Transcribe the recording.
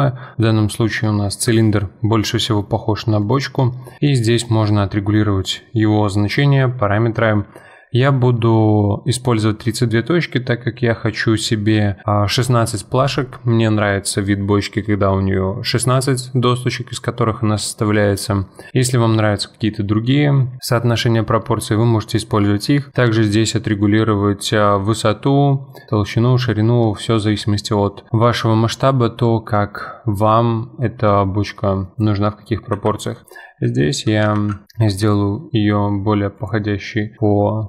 В данном случае у нас цилиндр больше всего похож на бочку, и здесь можно отрегулировать его значения, параметры. Я буду использовать 32 точки, так как я хочу себе 16 плашек. Мне нравится вид бочки, когда у нее 16 досточек, из которых она составляется. Если вам нравятся какие-то другие соотношения пропорций, вы можете использовать их. Также здесь отрегулировать высоту, толщину, ширину, все в зависимости от вашего масштаба, то как вам эта бочка нужна, в каких пропорциях. Здесь я сделаю ее более походящей по